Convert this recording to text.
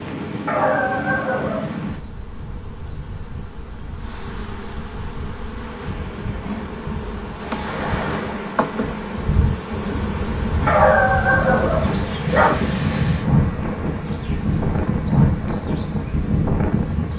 (no speech)